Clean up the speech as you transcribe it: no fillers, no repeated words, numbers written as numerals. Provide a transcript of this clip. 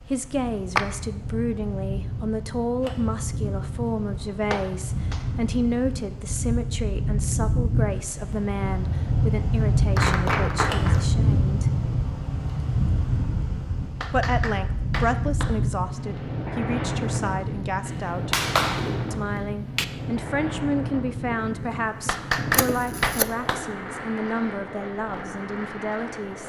His gaze rested broodingly on the tall, muscular form of Gervais, and he noted the symmetry and supple grace of the man with an irritation of which he was ashamed. But at length, breathless and exhausted, he reached her side and gasped out, smiling, "And Frenchmen can be found, perhaps, who are like Araxes in the number of their loves and infidelities."